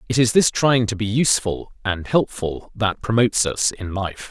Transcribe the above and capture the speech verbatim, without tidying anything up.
It is this trying to be useful and helpful that promotes us in life.